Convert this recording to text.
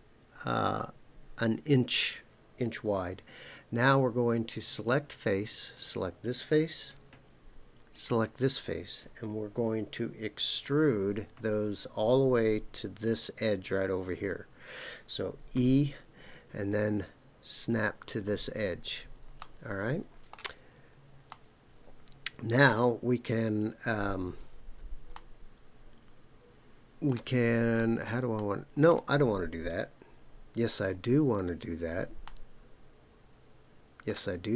an inch wide. Now we're going to select face, select this face, select this face, and we're going to extrude those all the way to this edge right over here. So E, and then snap to this edge. All right. Now we can how do I want? No, I don't want to do that. Yes, I do want to do that. Yes, I do.